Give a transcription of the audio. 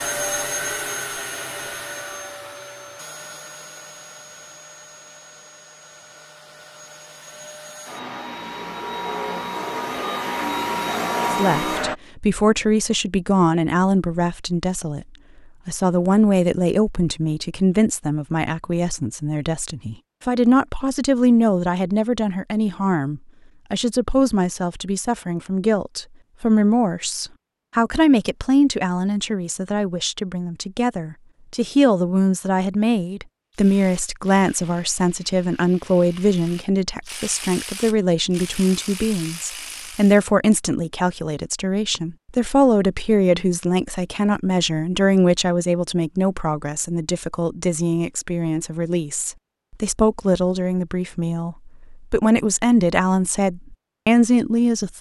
Left, before Teresa should be gone and Alan bereft and desolate, I saw the one way that lay open to me to convince them of my acquiescence in their destiny. If I did not positively know that I had never done her any harm, I should suppose myself to be suffering from guilt, from remorse. How could I make it plain to Alan and Teresa that I wished to bring them together, to heal the wounds that I had made? The merest glance of our sensitive and uncloyed vision can detect the strength of the relation between two beings, and therefore instantly calculate its duration. There followed a period whose length I cannot measure, and during which I was able to make no progress in the difficult, dizzying experience of release. They spoke little during the brief meal, but when it was ended, Alan said, transiently as a